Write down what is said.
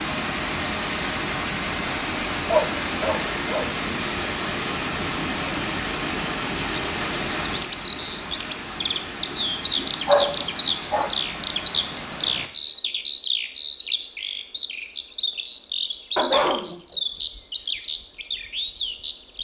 (no speech)